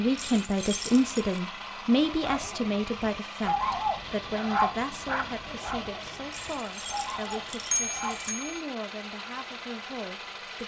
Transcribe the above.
recent by this incident may be estimated by the fact that when the vessel had proceeded so far that we could perceive no more than the half of her hull, the